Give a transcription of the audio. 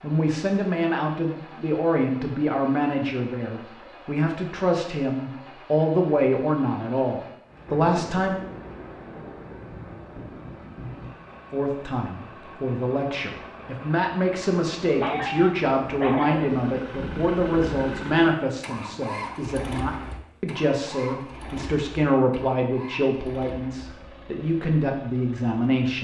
When we send a man out to the Orient to be our manager there, we have to trust him all the way or not at all. The last time, 4th time for the lecture. If Matt makes a mistake, it's your job to remind him of it before the results manifest themselves, is it not? Yes, sir, Mr. Skinner replied with chill politeness, that you conduct the examination.